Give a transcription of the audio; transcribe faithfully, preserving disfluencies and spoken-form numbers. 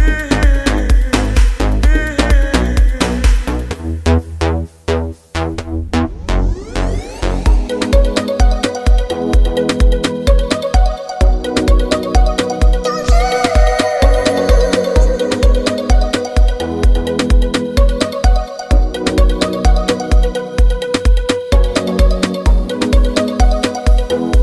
(no speech)